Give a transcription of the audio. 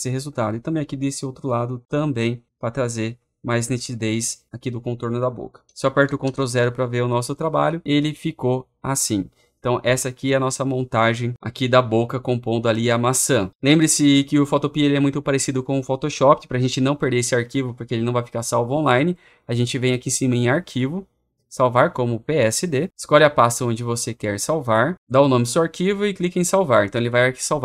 esse resultado. E também aqui desse outro lado também para trazer mais nitidez aqui do contorno da boca. Se eu aperto o Ctrl 0 para ver o nosso trabalho, ele ficou assim. Então essa aqui é a nossa montagem aqui da boca compondo ali a maçã. Lembre-se que o Photopea ele é muito parecido com o Photoshop, para a gente não perder esse arquivo, porque ele não vai ficar salvo online. A gente vem aqui em cima em arquivo, salvar como PSD, escolhe a pasta onde você quer salvar, dá o nome do seu arquivo e clica em salvar. Então ele vai salvar